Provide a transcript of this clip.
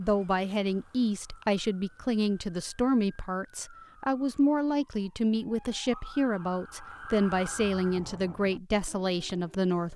Though by heading east I should be clinging to the stormy parts, I was more likely to meet with a ship hereabouts than by sailing into the great desolation of the North